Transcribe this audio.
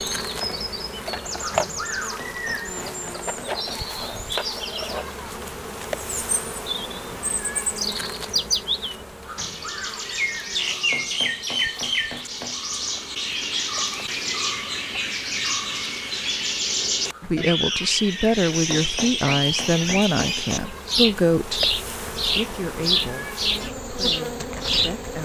Be able to see better with your 3 eyes than 1 eye can. Little goat, if you're able,